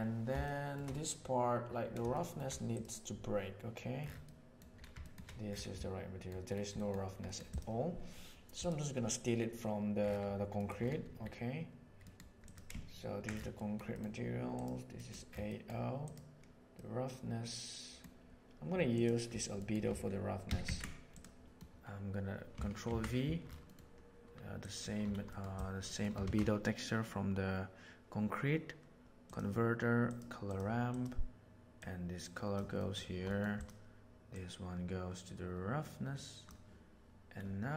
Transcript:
And then this part, like the roughness needs to break, okay? This is the right material. There is no roughness at all. So I'm just gonna steal it from the concrete, okay? So this is the concrete materials. This is AO. The roughness. I'm gonna use this albedo for the roughness. I'm gonna Control V. The same albedo texture from the concrete. Converter, color ramp, and this color goes here. This one goes to the roughness, and now